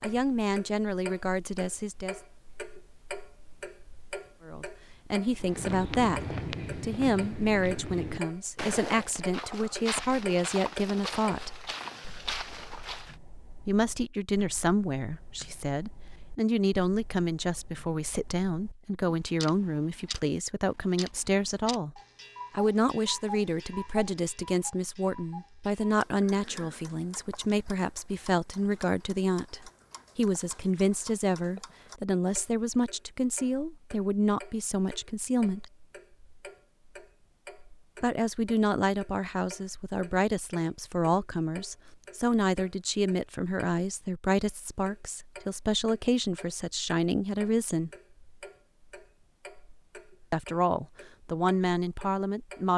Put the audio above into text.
A young man generally regards it as his world, and he thinks about that. To him, marriage, when it comes, is an accident to which he has hardly as yet given a thought. "You must eat your dinner somewhere," she said, "and you need only come in just before we sit down, and go into your own room, if you please, without coming upstairs at all." I would not wish the reader to be prejudiced against Miss Wharton by the not unnatural feelings which may perhaps be felt in regard to the aunt. He was as convinced as ever that unless there was much to conceal, there would not be so much concealment. But as we do not light up our houses with our brightest lamps for all comers, so neither did she emit from her eyes their brightest sparks till special occasion for such shining had arisen. After all, the one man in Parliament